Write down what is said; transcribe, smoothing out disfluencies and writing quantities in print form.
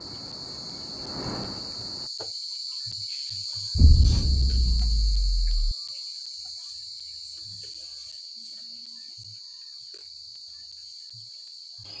(no speech)